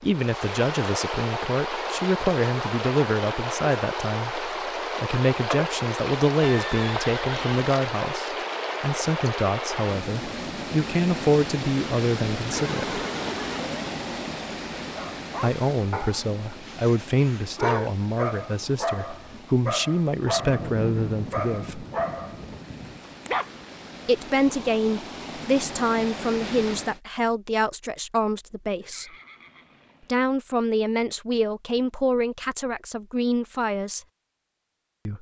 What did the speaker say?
Even if the judge of the Supreme Court should require him to be delivered up inside that time, I can make objections that will delay his being taken from the guardhouse. On second thoughts, however, you can't afford to be other than considerate." "I own, Priscilla, I would fain bestow on Margaret a sister whom she might respect rather than forgive." It bent again, this time from the hinge that held the outstretched arms to the base. Down from the immense wheel came pouring cataracts of green fires.